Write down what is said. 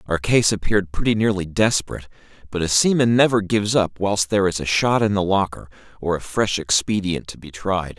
Our case appeared pretty nearly desperate, but a seaman never gives up whilst there is a shot in the locker or a fresh expedient to be tried.